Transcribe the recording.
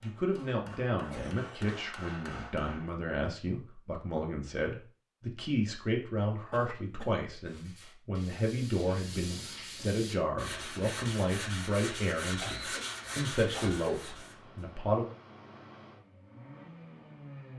You could have knelt down, damn it, Kitch, when you're done, Mother asked you, Buck Mulligan said. The key scraped round harshly twice, and when the heavy door had been set ajar, welcome light and bright air entered, and fetched a loaf, and a pot of